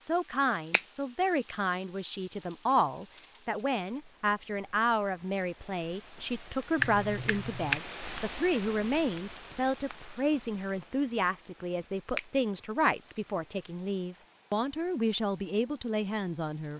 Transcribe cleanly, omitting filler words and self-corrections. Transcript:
So kind, so very kind was she to them all, that when, after an hour of merry play, she took her brother into bed, the three who remained fell to praising her enthusiastically as they put things to rights before taking leave. Want her, we shall be able to lay hands on her